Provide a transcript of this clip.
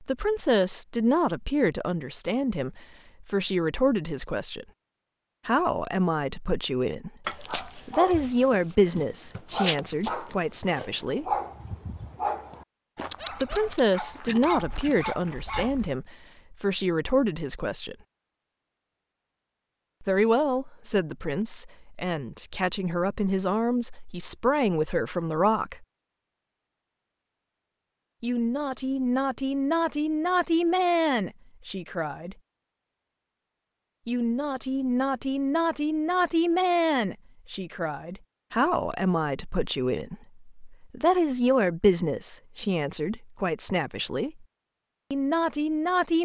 The princess did not appear to understand him, for she retorted his question. "How am I to put you in?" "That is your business," she answered, quite snappishly. The princess did not appear to understand him, for she retorted his question. "Very well," said the prince, and, catching her up in his arms, he sprang with her from the rock. "You naughty, naughty, naughty, naughty man!" she cried. "You naughty, naughty, naughty, naughty man!" she cried. "How am I to put you in?" "That is your business," she answered, quite snappishly. "Naughty, naughty